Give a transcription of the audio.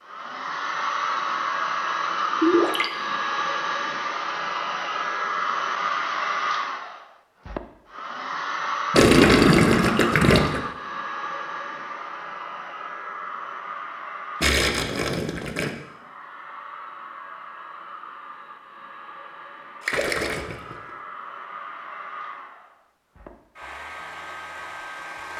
(no speech)